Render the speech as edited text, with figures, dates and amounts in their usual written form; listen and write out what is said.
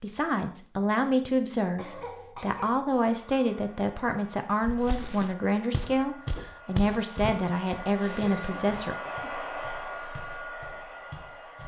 Besides, allow me to observe, that although I stated that the apartments at Arnwood were on a grander scale, I never said that I had ever been a possessor